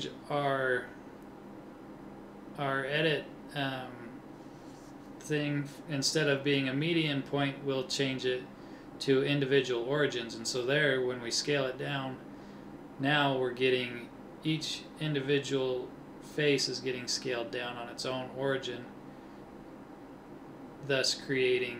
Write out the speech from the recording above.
our edit thing, instead of being a median point, we'll change it to individual origins. And so there, when we scale it down, now we're getting each individual face is getting scaled down on its own origin, thus creating